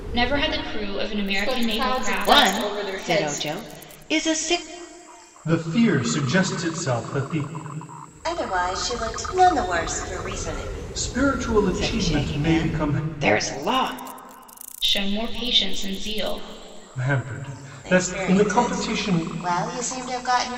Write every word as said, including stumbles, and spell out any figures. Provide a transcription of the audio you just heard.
Never had the crew of an American naval craft one, said Ojo, is a sick... The fear suggests itself that the... Otherwise, she looked none the worse for reasoning. Spiritual achievement may become... There's a lot. Show more patience and zeal. Hampered. That's in the competition... Well, you seem to have gotten